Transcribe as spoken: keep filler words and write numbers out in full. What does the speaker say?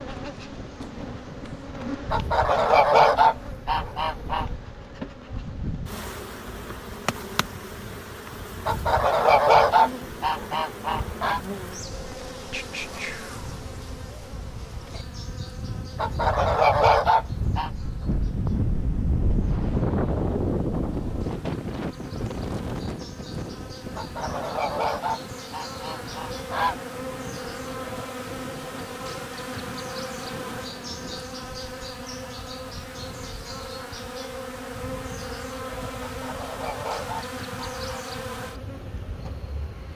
(no speech)